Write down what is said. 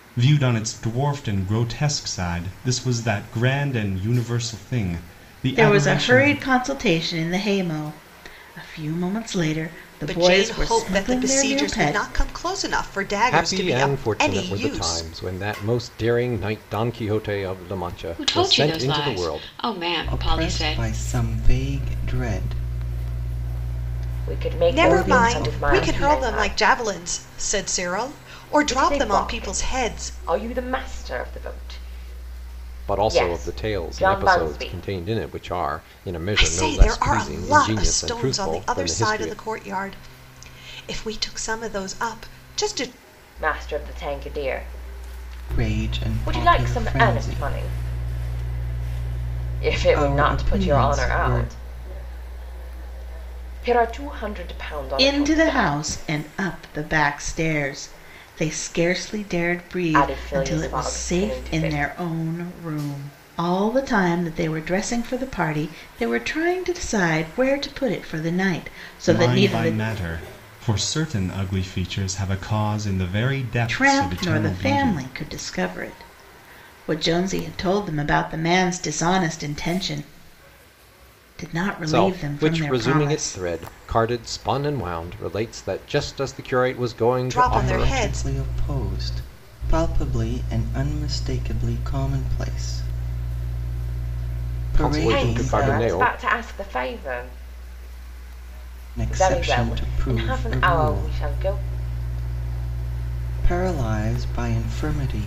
Viewed on its dwarfed and grotesque side, this was that grand and universal thing. There was a hurried consultation in the haymow. A few moments later, the boys were hoped that the besiegers would not come close enough for daggers to be of any use. Happy and fortunate were the times when that most daring knight Don Quixote of La Mancha was sent into the world. Oh, ma'am, Polly said. By some vague dread. We could make Never mind, we can hurl them like javelins, said Cyril, or drop them on people's heads. Are you the master of the boat? But also of the tales and episodes contained in it, which are, in a measure, no less pleasing, ingenious, and truthful than the other side of the courtyard. If we took some of those up, just to... Master of the Tankadeer. Rage and would you like some earnest money? If it would not put your honor out. Here are 200 pounds on into the house and up the back stairs. They scarcely dared breathe until it was safe in their own room. All the time that they were dressing for the party, they were trying to decide where to put it for the night, so that neither the matter, for certain ugly features have a cause in the very depths of eternal nor the family could discover it. What Jonesy had told them about the man's dishonest intention did not relieve them from their resuming promise. Its thread, carded, spun, and wound, relates that just as the curate was going to offer their heads opposed, palpably and unmistakably commonplace. Hey, sir, I was about to ask the favour. Very well. In half an hour we shall go. Paralyzed by infirmity